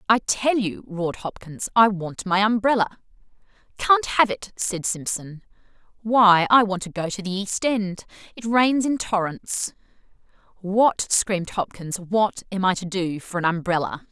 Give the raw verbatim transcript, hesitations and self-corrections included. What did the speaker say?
"I tell you," roared Hopkins, "I want my umbrella." "Can't have it," said Simpson. "Why, I want to go to the East End. It rains in torrents." "What," screamed Hopkins, "what am I to do for an umbrella?"